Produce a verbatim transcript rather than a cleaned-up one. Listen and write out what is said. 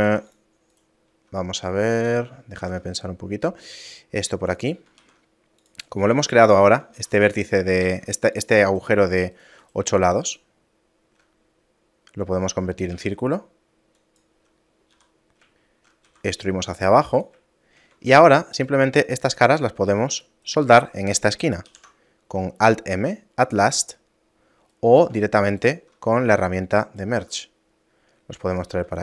Eh, vamos a ver, dejadme pensar un poquito. Esto por aquí. Como lo hemos creado ahora, este vértice de este, este agujero de ocho lados, lo podemos convertir en círculo. Extruimos hacia abajo. Y ahora simplemente estas caras las podemos soldar en esta esquina con Alt M, at last, o directamente con la herramienta de Merge. Los podemos traer para